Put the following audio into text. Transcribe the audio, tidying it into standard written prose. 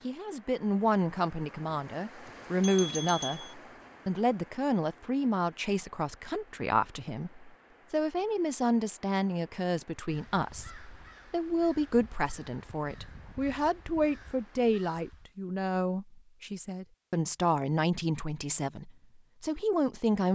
He has bitten one company commander, removed another, and led the colonel a 3-mile chase across country after him. So if any misunderstanding occurs between us, there will be good precedent for it. "We had to wait for daylight, you know," she said. "And star in 1927. So he won't think I'm